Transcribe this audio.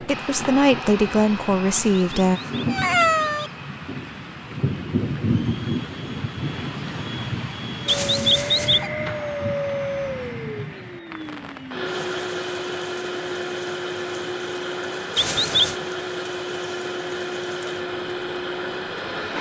It was the night Lady Glencore received a